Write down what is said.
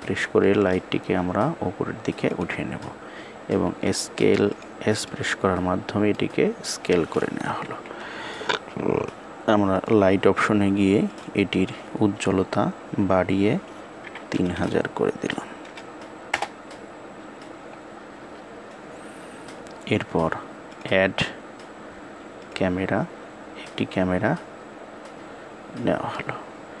Press করে লাইটটিকে আমরা উপরের দিকে উঠিয়ে নেব এবং এস প্রেস করার মাধ্যমে এটিকে স্কেল করে নেওয়া হলো। আমরা লাইট অপশনে গিয়ে এটির উজ্জ্বলতা বাড়িয়ে 3000 করে দিলাম। এরপর অ্যাড ক্যামেরা, একটি ক্যামেরা নেওয়া হলো।